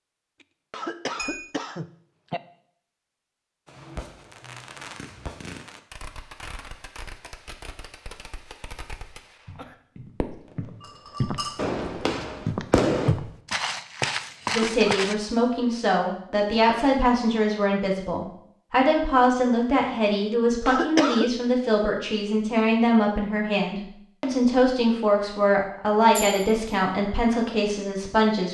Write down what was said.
The city was smoking so that the outside passengers were invisible. I then paused and looked at Hetty, who was plucking the leaves from the filbert trees and tearing them up in her hand. And toasting forks were alike at a discount, and pencil cases and sponges